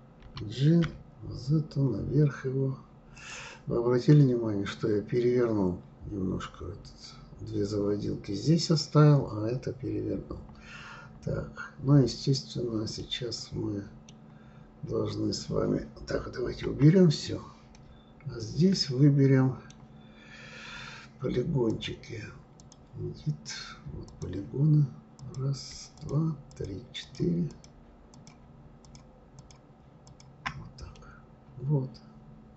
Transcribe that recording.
G, Z, наверх его. Вы обратили внимание, что я перевернул немножко две заводилки здесь оставил, а это перевернул. Так, ну, естественно, сейчас мы должны с вами... Так, давайте уберем все. А здесь выберем полигончики. Вот полигоны. 1, 2, 3, 4. Вот так. Вот.